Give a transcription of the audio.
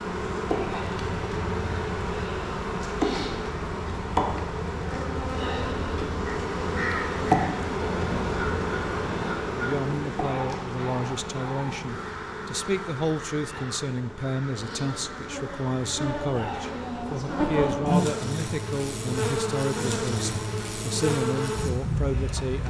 Beyond the pale of the largest toleration. To speak the whole truth concerning pen is a task which requires some courage, for he is rather a mythical than a historical person, a synonym for probity